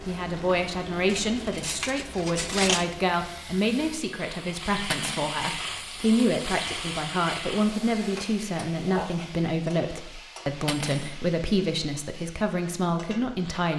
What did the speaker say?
He had a boyish admiration for this straightforward, grey-eyed girl and made no secret of his preference for her. He knew it practically by heart, but one could never be too certain that nothing had been overlooked, said Thornton, with a peevishness that his covering smile could not entirely